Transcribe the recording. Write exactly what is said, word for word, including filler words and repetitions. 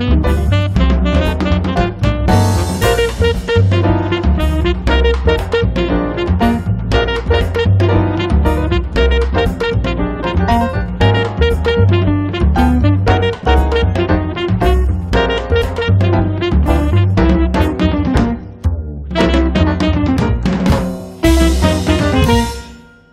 (no speech)